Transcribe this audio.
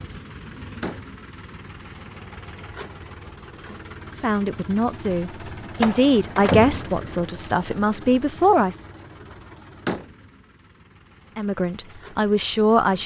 Found it would not do. Indeed, I guessed what sort of stuff it must be before I... Emigrant. I was sure I should